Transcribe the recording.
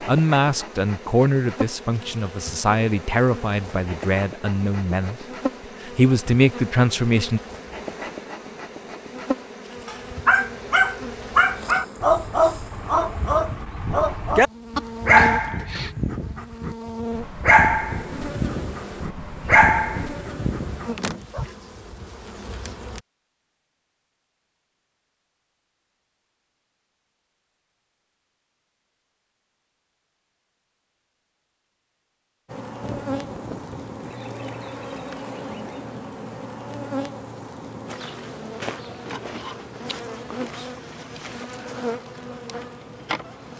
Unmasked and cornered at this function of a society terrified by the dread unknown menace, he was to make the transformation.